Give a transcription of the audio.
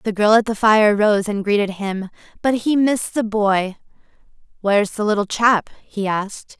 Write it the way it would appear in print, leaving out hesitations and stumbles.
The girl at the fire rose and greeted him, but he missed the boy. "Where's the little chap?" he asked.